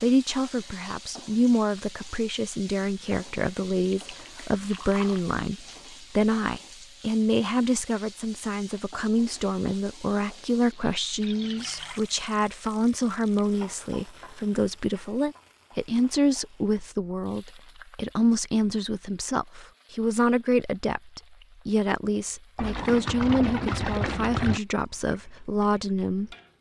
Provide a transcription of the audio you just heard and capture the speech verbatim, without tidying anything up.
Lady Chelford, perhaps, knew more of the capricious and daring character of the ladies of the Brandon line than I, and may have discovered some signs of a coming storm in the oracular questions which had fallen so harmoniously from those beautiful lips. It answers with the world. It almost answers with himself. He was not a great adept, yet at least, like those gentlemen who could swallow five hundred drops of laudanum,